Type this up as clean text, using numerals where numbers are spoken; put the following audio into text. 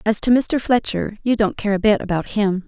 As to Mr. Fletcher, you don't care a bit about him.